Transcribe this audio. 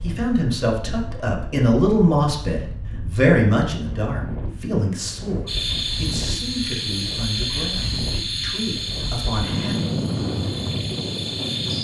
He found himself tucked up in a little moss bed, very much in the dark, feeling sore. It seemed to be underground, tree upon hand.